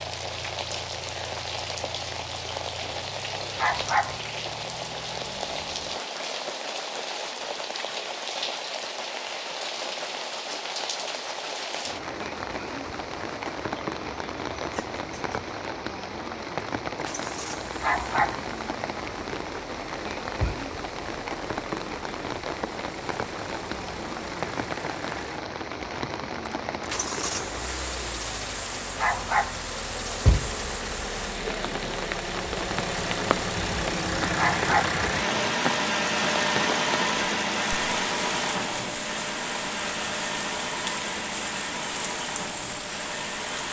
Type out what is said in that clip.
(no speech)